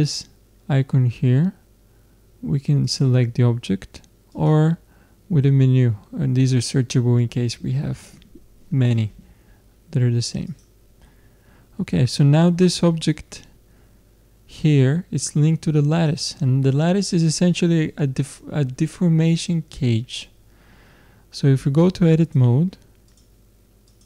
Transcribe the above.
this icon here, we can select the object, or with a menu, and these are searchable in case we have many that are the same. Okay, so now this object here is linked to the lattice, and the lattice is essentially a deformation cage. So if we go to edit mode,